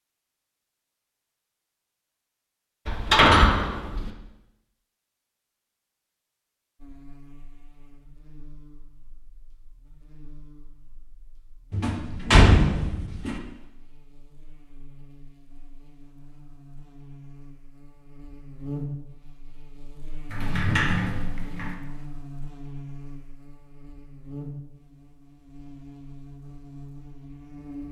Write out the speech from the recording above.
(no speech)